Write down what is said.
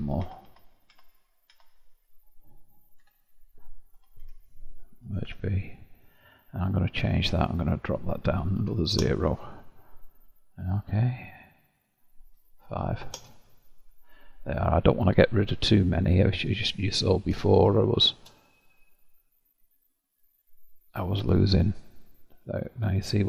merge B, and I'm going to change that. I'm going to drop that down another 0. Okay, 5. There. I don't want to get rid of too many. As you saw before, I was losing. So now you see